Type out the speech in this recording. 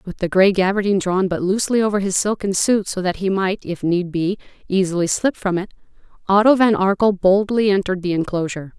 with the grey gabardine drawn but loosely over his silken suit so that he might, if need be, easily slip from it, Otto von Arkel boldly entered the enclosure.